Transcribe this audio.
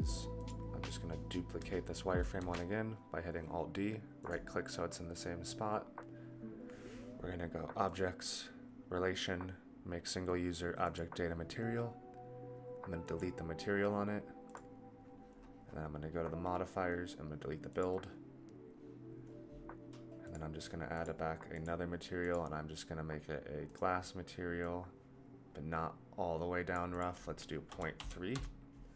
I'm just going to duplicate this wireframe one again by hitting Alt-D, right-click so it's in the same spot. We're going to go Objects, Relation, make single user object data material. I'm going to delete the material on it. And then I'm going to go to the modifiers, I'm going to delete the build. And then I'm just going to add back another material, and I'm just going to make it a glass material, but not all the way down rough. Let's do 0.3.